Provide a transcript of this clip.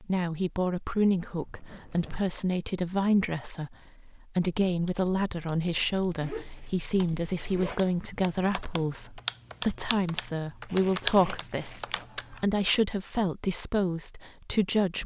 Now he bore a pruning hook and personated a vine dresser, and again with a ladder on his shoulder he seemed as if he was going to gather apples. "The time, sir, we will talk of this, and I should have felt disposed to judge